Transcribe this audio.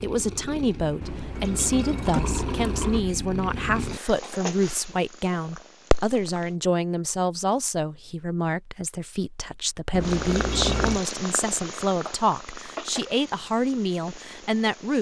It was a tiny boat, and seated thus, Kemp's knees were not half a foot from Ruth's white gown. "Others are enjoying themselves also," he remarked as their feet touched the pebbly beach. Almost incessant flow of talk. She ate a hearty meal, and that Ruth